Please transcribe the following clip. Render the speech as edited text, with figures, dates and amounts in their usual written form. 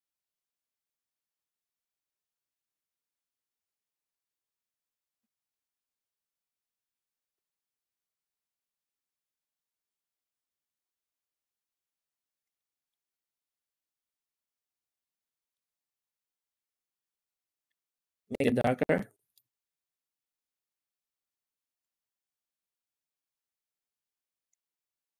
Make it darker.